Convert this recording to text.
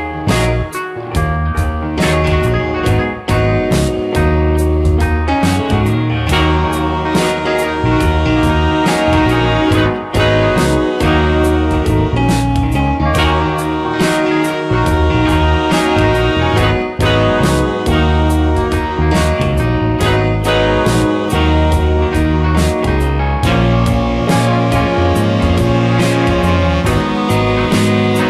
(no speech)